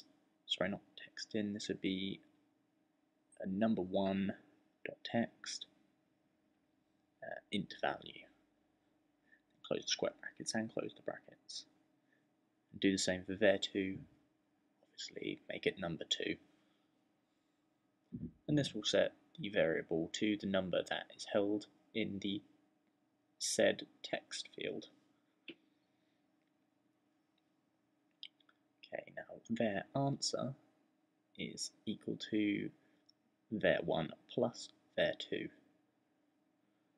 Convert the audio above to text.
sorry, not text in, this would be a number1.text int value. Close the square brackets and close the brackets. And do the same for var2, obviously make it number2. And this will set the variable to the number that is held in the said text field. Okay, now var answer is equal to var1 plus var2.